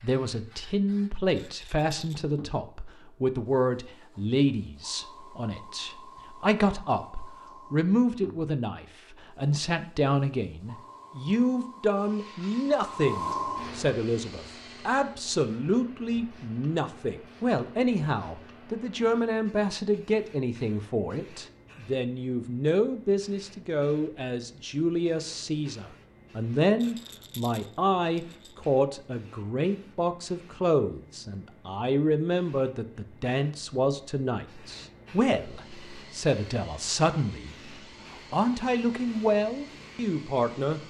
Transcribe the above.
there was a tin plate fastened to the top with the word "Ladies" on it. I got up, removed it with a knife, and sat down again. "You've done nothing," said Elizabeth. "Absolutely nothing." "Well, anyhow, did the German ambassador get anything for it?" "Then you've no business to go as Julius Caesar." And then my eye caught a great box of clothes, and I remembered that the dance was tonight. "Well," said Adela suddenly, "aren't I looking well?" "You, partner,"